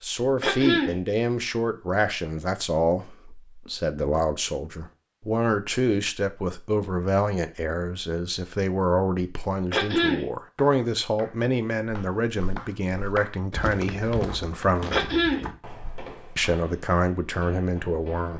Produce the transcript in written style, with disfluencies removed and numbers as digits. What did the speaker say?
"Sore feet and damn short rations, that's all," said the loud soldier. One or two stepped with over-valiant airs, as if they were already plunged into war. During this halt, many men in the regiment began erecting tiny hills in front of them. Action of the kind would turn him into a worm.